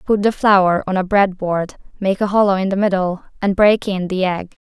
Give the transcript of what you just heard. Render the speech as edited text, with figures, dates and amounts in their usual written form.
Put the flour on a breadboard, make a hollow in the middle, and break in the egg.